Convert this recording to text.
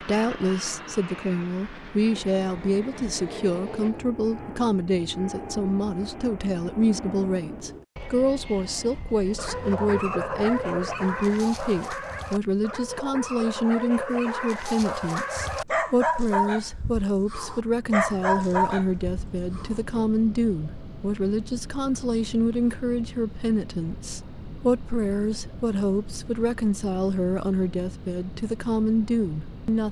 "Doubtless," said the colonel, "we shall be able to secure comfortable accommodations at some modest hotel at reasonable rates." Girls wore silk waists embroidered with anchors in blue and pink. What religious consolation would encourage her penitence? What prayers, what hopes would reconcile her on her deathbed to the common doom? What religious consolation would encourage her penitence? What prayers, what hopes would reconcile her on her deathbed to the common doom? Nothing.